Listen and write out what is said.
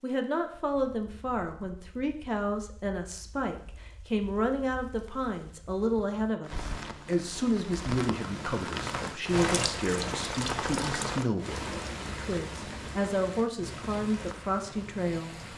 We had not followed them far when 3 cows and a spike came running out of the pines a little ahead of us. As soon as Miss Neely had recovered herself, she went upstairs to speak to Mrs. Milburn. As our horses climbed the frosty trail.